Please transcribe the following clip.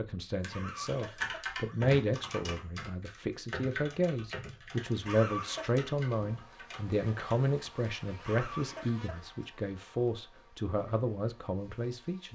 circumstance in itself, but made extraordinary by the fixity of her gaze, which was levelled straight on mine, and the uncommon expression of breathless eagerness which gave force to her otherwise commonplace features.